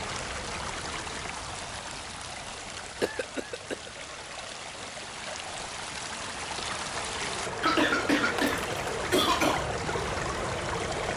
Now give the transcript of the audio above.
(no speech)